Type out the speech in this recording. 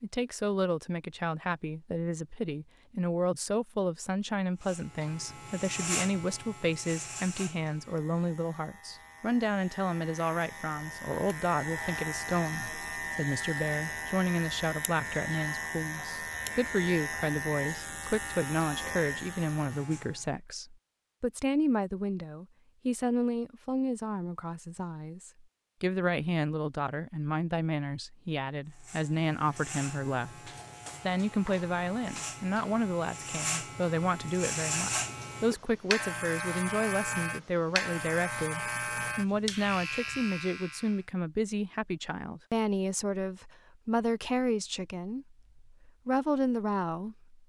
It takes so little to make a child happy that it is a pity, in a world so full of sunshine and pleasant things, that there should be any wistful faces, empty hands, or lonely little hearts. "Run down and tell him it is all right, Franz, or old Dot will think it is stolen," said Mr. Bear, joining in the shout of laughter at Nan's coolness. "Good for you," cried the boys, quick to acknowledge courage even in one of the weaker sex. But standing by the window, he suddenly flung his arm across his eyes. "Give the right hand, little daughter, and mind thy manners," he added, as Nan offered him her left. "Then you can play the violin," and not one of the lads can, though they want to do it very much. Those quick wits of hers would enjoy lessons if they were rightly directed, and what is now a tricksy midget would soon become a busy, happy child. Fanny, a sort of Mother Carey's chicken, reveled in the row,